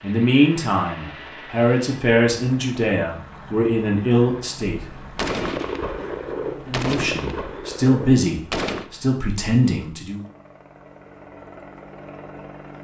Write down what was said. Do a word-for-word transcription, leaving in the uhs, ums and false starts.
In the meantime, Herod's affairs in Judea were in an ill state. And Lucian, still busy, still pretending to do